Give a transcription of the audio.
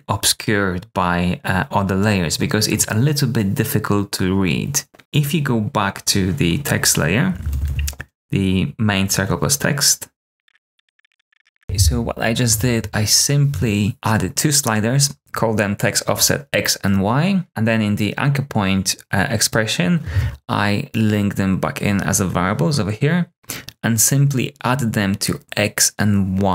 obscured by other layers because it's a little bit difficult to read. If you go back to the text layer, the main circle plus text. So what I just did, I simply added 2 sliders, called them text offset X and Y. And then in the anchor point expression, I linked them back in as a variables over here and simply added them to X and Y